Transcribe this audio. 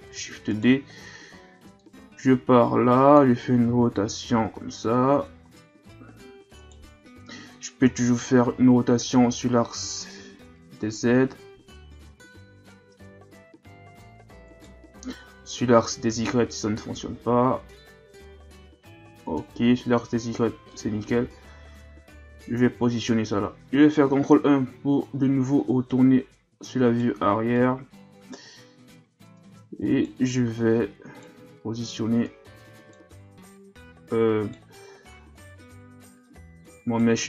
Shift D. Je pars là, je fais une rotation comme ça. Je peux toujours faire une rotation sur l'axe des Z. Sur l'axe des Y, ça ne fonctionne pas. Ok, sur l'axe des Y, c'est nickel. Je vais positionner ça là. Je vais faire CTRL 1 pour de nouveau retourner sur la vue arrière. Et je vais positionner mon mesh